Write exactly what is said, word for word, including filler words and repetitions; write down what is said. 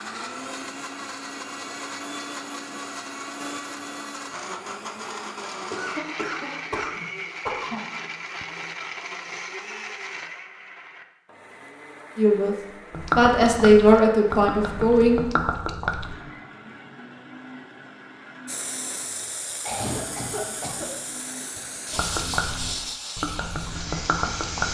But as they were at the point of going,